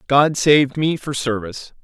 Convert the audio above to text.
God saved me for service.